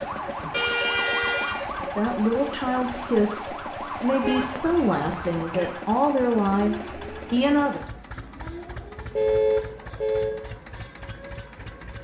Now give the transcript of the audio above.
That little child's kiss may be so lasting that all their lives he and others